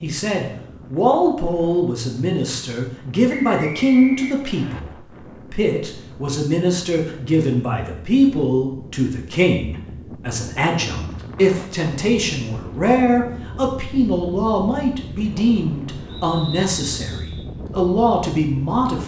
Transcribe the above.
He said, Walpole was a minister given by the king to the people. Pitt was a minister given by the people to the king as an adjunct. If temptation were rare, a penal law might be deemed unnecessary, a law to be modified